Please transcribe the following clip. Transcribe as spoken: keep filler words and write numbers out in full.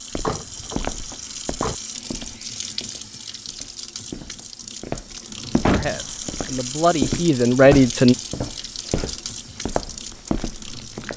And the bloody heathen ready to